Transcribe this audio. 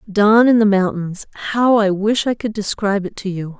Dawn in the mountains, how I wish I could describe it to you.